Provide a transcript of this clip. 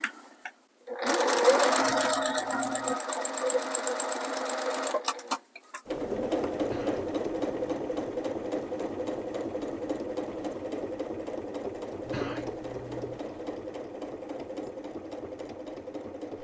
(no speech)